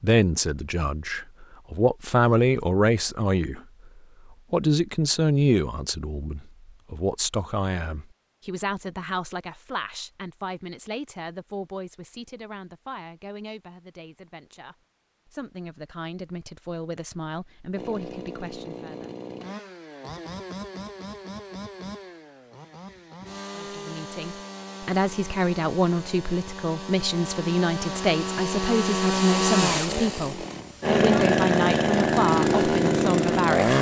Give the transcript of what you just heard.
"Then," said the judge, "of what family or race are you?" "What does it concern you?" answered Alban. "Of what stock I am." He was out of the house like a flash, and 5 minutes later the 4 boys were seated around the fire going over the day's adventure. "Something of the kind," admitted Foyle with a smile, and before he could be questioned further. And as he's carried out 1 or 2 political missions for the United States, I suppose he's had to know some of those people. The window by night from afar, often in sombre barracks,